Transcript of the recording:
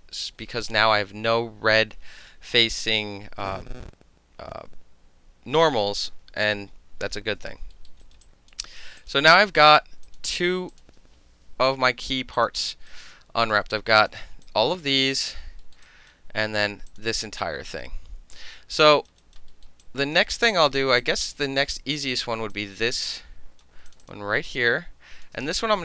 because now I have no red facing normals, and that's a good thing. So now I've got 2 of my key parts unwrapped. I've got all of these and then this entire thing. So the next thing I'll do, I guess the next easiest one would be this one right here, and this one I'm